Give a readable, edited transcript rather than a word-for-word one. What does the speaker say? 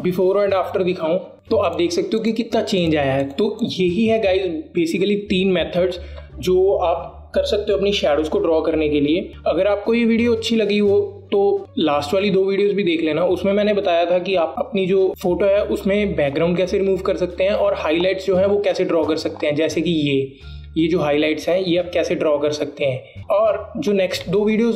Before and after दिखाऊं तो आप देख सकते हो कि कितना चेंज आया है। तो यही है गाइस बेसिकली 3 मेथड्स जो आप कर सकते हो अपनी शैडोज को ड्रॉ करने के लिए। अगर आपको ये वीडियो अच्छी लगी हो तो लास्ट वाली 2 वीडियोस भी देख लेना, उसमें मैंने बताया था कि आप अपनी जो फोटो है उसमें बैकग्राउंड कैसे रिमूव कर सकते हैं और हाईलाइट्स जो है वो कैसे ड्रॉ कर सकते हैं। जैसे कि ये जो हाईलाइट्स हैं ये आप कैसे ड्रॉ कर सकते हैं। और जो नेक्स्ट 2 वीडियोस